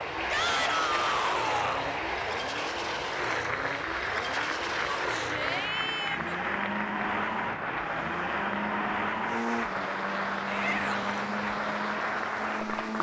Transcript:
Jamie! Yeah!